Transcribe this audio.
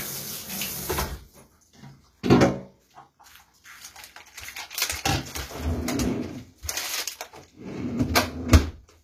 (no speech)